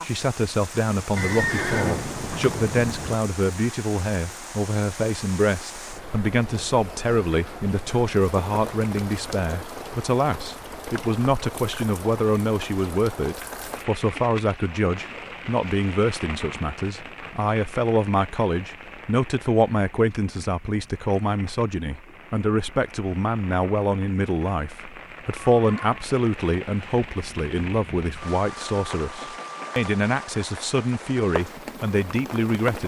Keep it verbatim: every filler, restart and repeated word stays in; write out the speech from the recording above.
She sat herself down upon the rocky floor, shook the dense cloud of her beautiful hair over her face and breast, and began to sob terribly in the torture of a heart-rending despair. But alas, it was not a question of whether or no she was worth it, for so far as I could judge, not being versed in such matters, I, a fellow of my college, noted for what my acquaintances are pleased to call my misogyny, and a respectable man now well on in middle life, had fallen absolutely and hopelessly in love with this white sorceress. In an access of sudden fury, and they deeply regretted